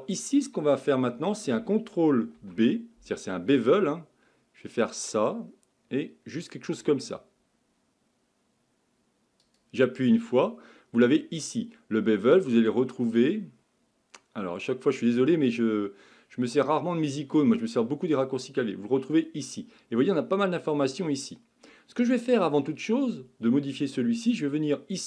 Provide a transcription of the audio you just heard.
Ici, ce qu'on va faire maintenant, c'est un CTRL B, c'est-à-dire c'est un bevel. Hein. Je vais faire ça et juste quelque chose comme ça. J'appuie une fois. Vous l'avez ici. Le bevel, vous allez le retrouver. Alors, à chaque fois, je suis désolé, mais je me sers rarement de mes icônes. Moi, je me sers beaucoup des raccourcis clavier. Vous le retrouvez ici. Et vous voyez, on a pas mal d'informations ici. Ce que je vais faire avant toute chose, de modifier celui-ci, je vais venir ici.